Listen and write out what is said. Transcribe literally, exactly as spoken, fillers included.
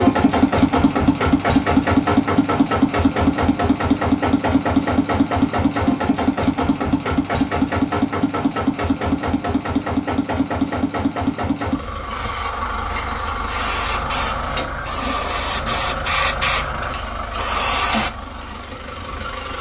(no speech)